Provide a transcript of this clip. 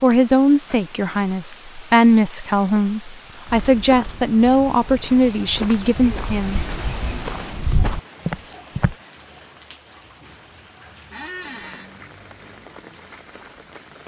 For his own sake, Your Highness, and Miss Calhoun, I suggest that no opportunity should be given to him.